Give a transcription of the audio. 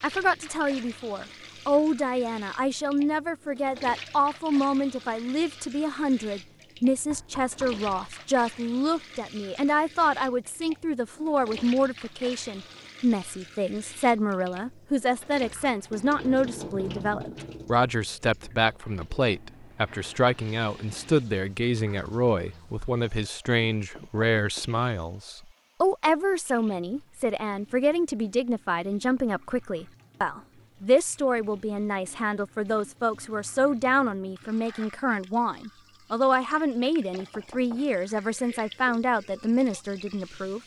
I forgot to tell you before. Oh, Diana, I shall never forget that awful moment if I live to be 100. Mrs. Chester Ross just looked at me, and I thought I would sink through the floor with mortification. Messy things, said Marilla, whose aesthetic sense was not noticeably developed. Roger stepped back from the plate after striking out and stood there gazing at Roy with one of his strange, rare smiles. Oh, ever so many, said Anne, forgetting to be dignified and jumping up quickly. Well, this story will be a nice handle for those folks who are so down on me for making currant wine. Although I haven't made any for 3 years ever since I found out that the minister didn't approve.